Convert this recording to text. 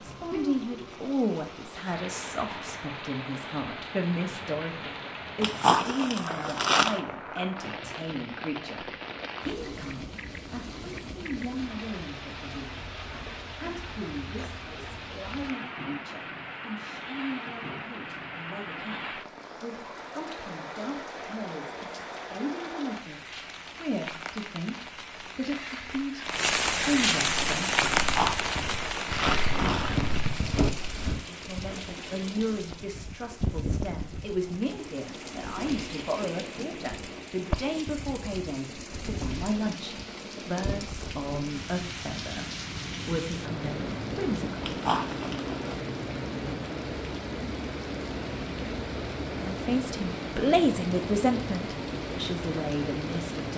Spidey had always had a soft spot in his heart for Miss Dorothy, esteeming her a highly entertaining creature. He'd come a handsome young woman for the week, and who was this flowery creature in shiny yellow coat and leather cap, with bumpy dark curls exposing the letters? Queer to think that it happened so often. Mentioned a lurid, distrustful stare. It was me, dear, that I used to borrow a quarter the day before payday to buy my lunch. Birds on a feather, was his comment, whimsical. I faced him blazing with resentment, pushes away the mist of